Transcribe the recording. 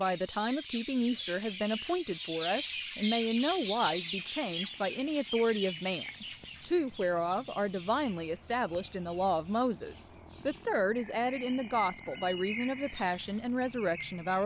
by the time of keeping Easter has been appointed for us, and may in no wise be changed by any authority of man, 2 whereof are divinely established in the law of Moses. The 3rd is added in the gospel by reason of the passion and resurrection of our